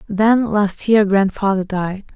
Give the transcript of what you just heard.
Then last year grandfather died.